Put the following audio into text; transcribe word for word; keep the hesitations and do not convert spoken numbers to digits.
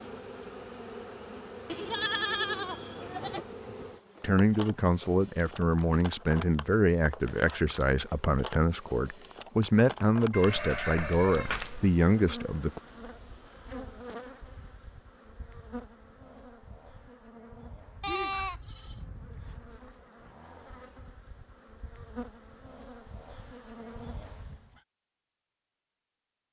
Returning to the consulate after a morning spent in very active exercise upon a tennis court, was met on the doorstep by Dora, the youngest of the